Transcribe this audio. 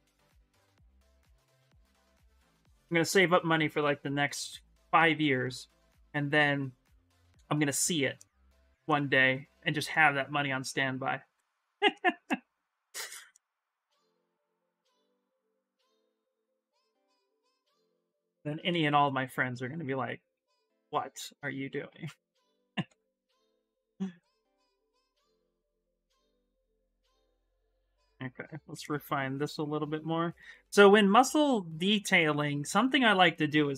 I'm going to save up money for like the next 5 years, and then I'm going to see it one day and just have that money on standby. Then any and all of my friends are going to be like, what are you doing? Okay, let's refine this a little bit more. So when muscle detailing, something I like to do is